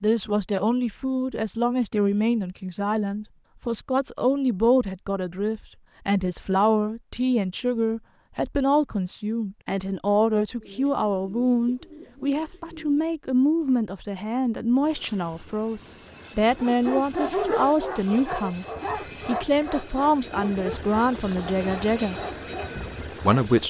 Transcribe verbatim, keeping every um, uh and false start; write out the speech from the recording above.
This was their only food as long as they remained on King's Island, for Scott's only boat had got adrift, and his flour, tea, and sugar had been all consumed, and in order to cure our wound we have but to make a movement of the hand and moisten our throats. Batman wanted to oust the newcomers. He claimed the farms under his grant from the Jagga Jaggas, one of which